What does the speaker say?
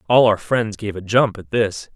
All our friends gave a jump at this.